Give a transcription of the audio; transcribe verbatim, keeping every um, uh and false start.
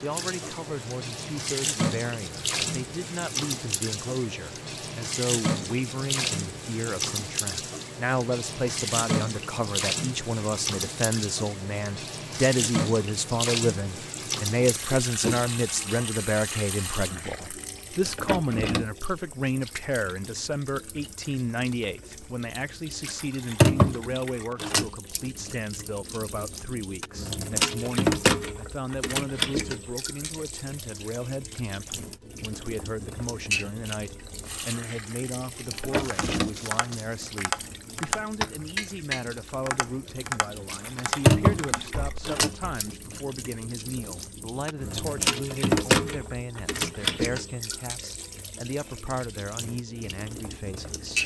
They already covered more than two-thirds of the area. They did not leap into the enclosure, as though wavering in the fear of some trap. Now let us place the body under cover, that each one of us may defend this old man, dead as he would his father living, and may his presence in our midst render the barricade impregnable. This culminated in a perfect reign of terror in December eighteen ninety-eight, when they actually succeeded in bringing the railway works to a complete standstill for about three weeks. Next morning, I found that one of the brutes had broken into a tent at Railhead Camp, whence we had heard the commotion during the night, and it had made off with the poor wretch who was lying there asleep. We found it an easy matter to follow the route taken by the lion, as he appeared to have stopped several times before beginning his meal. The light of the torch illuminated only their bayonets, their bearskin caps, and the upper part of their uneasy and angry faces.